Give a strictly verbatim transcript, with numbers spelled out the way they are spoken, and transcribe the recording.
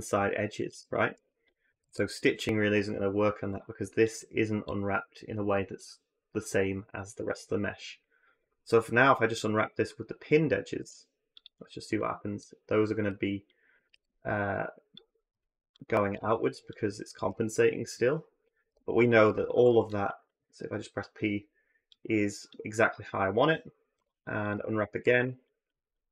side edges, right? So stitching really isn't going to work on that because this isn't unwrapped in a way that's the same as the rest of the mesh. So for now, if I just unwrap this with the pinned edges, let's just see what happens. Those are going to be uh, going outwards because it's compensating still. But we know that all of that, so if I just press P, is exactly how I want it. And unwrap again.